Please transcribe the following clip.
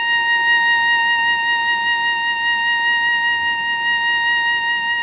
(no speech)